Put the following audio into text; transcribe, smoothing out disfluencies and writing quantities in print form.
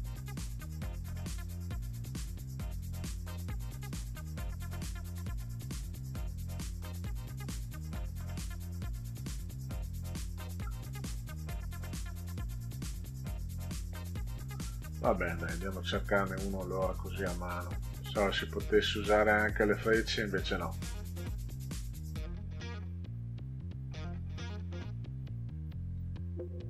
Vabbè dai, andiamo a cercarne uno allora così a mano. Pensavo si potesse usare anche le frecce, invece no.